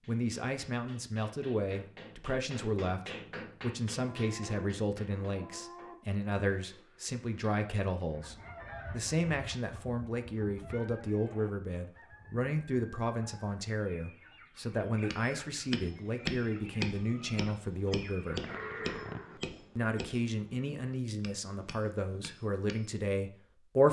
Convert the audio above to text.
When these ice mountains melted away, depressions were left, which in some cases have resulted in lakes, and in others, simply dry kettle holes. The same action that formed Lake Erie filled up the old riverbed, running through the province of Ontario, so that when the ice receded, Lake Erie became the new channel for the old river. Not occasion any uneasiness on the part of those who are living today